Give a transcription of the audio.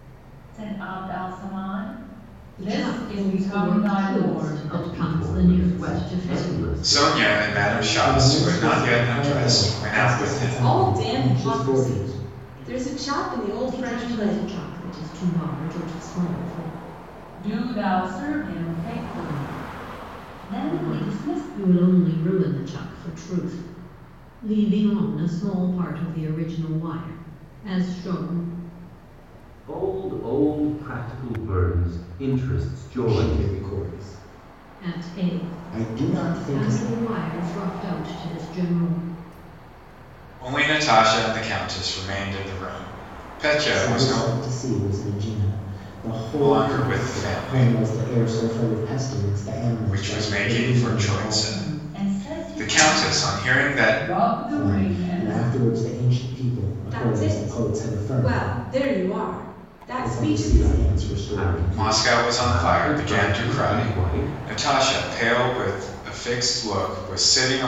Abd al-Samad. This is become thy Lord of people. Sonia and Madame Chas, who had not yet undressed, went out with him. All damn hypocrisy. There's a chap in the old French play. It is too large or too small. Do thou serve him faithfully. Then he dismissed. You will only ruin the chuck for truth, leaving on a small part of the original wire, as shown. Old practical burns, interests, joy. At A. I do not think as the wires roughed out to this general. Only Natasha and the Countess remained in the room. Petya was no longer with the family, which was making for Troitsa. The Countess, on hearing that, and afterwards the ancient people, according as the poets have affirmed. Well, there you are. That speech is Moscow was on fire, began to cry. Natasha, pale with a fixed look, was sitting